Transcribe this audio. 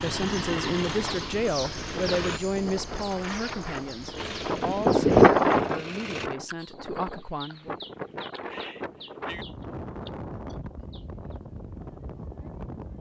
their sentences in the district jail, where they would join Miss Paul and her companions. All save one were immediately sent to Occoquan.